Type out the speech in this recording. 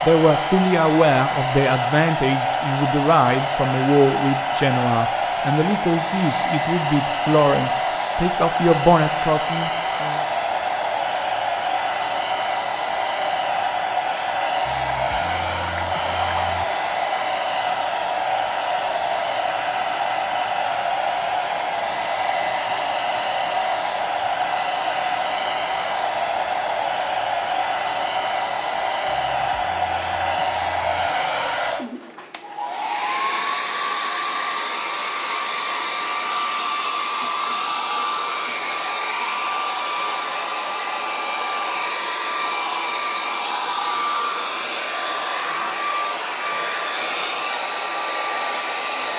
They were fully aware of the advantage it would derive from a war with Genoa, and the little use it would be to Florence. Take off your bonnet, Cotton.